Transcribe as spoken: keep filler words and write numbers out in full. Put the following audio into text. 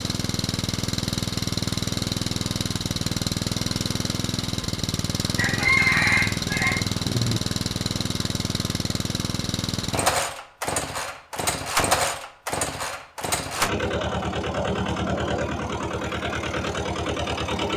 (no speech)